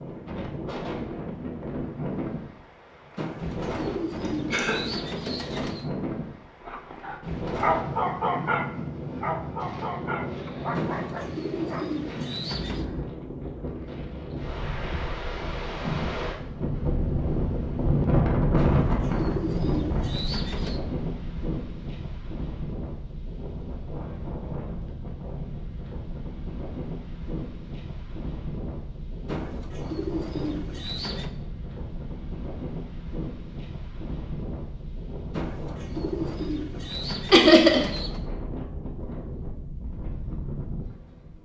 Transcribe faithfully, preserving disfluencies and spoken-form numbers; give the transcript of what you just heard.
(no speech)